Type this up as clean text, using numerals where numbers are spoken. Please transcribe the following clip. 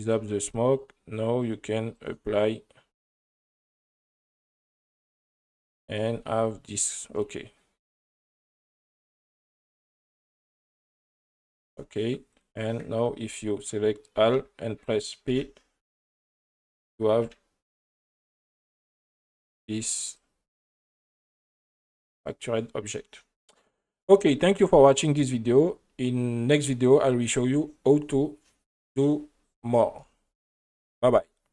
up the smoke. Now you can apply and have this. Okay, and now if you select Alt and press P, you have this actual object. Okay, thank you for watching this video. In next video I will show you how to do more. Bye bye.